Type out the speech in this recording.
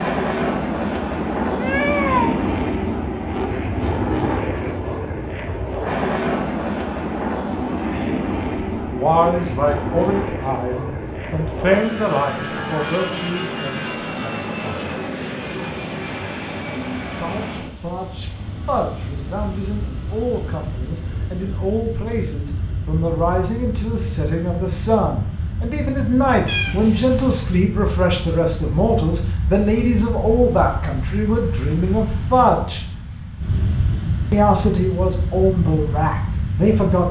Wise by pouring ire, and famed alike for virtue, sense, and fire. Fudge, fudge, fudge resounded in all companies and in all places, from the rising until the setting of the sun. And even at night, when gentle sleep refreshed the rest of mortals, the ladies of all that country were dreaming of fudge. Curiosity was on the rack. They forgot